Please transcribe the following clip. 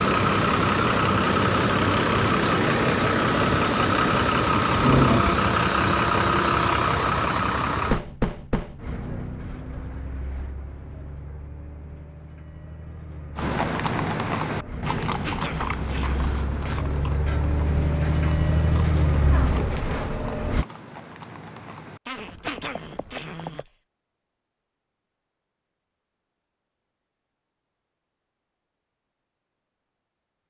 (no speech)